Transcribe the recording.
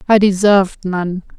I deserved none.